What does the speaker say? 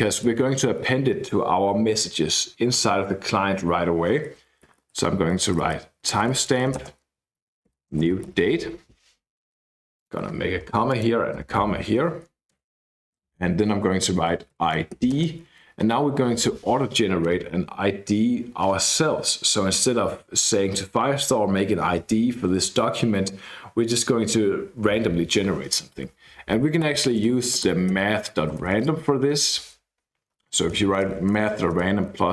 because we're going to append it to our messages inside of the client right away. So I'm going to write timestamp, new date. Gonna make a comma here and a comma here. And then I'm going to write ID. And now we're going to auto-generate an ID ourselves. So instead of saying to Firestore, make an ID for this document, we're just going to randomly generate something. And we can actually use the math.random for this. So if you write math.random plus